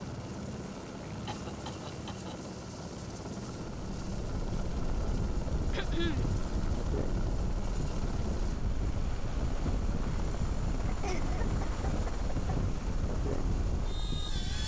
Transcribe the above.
(no speech)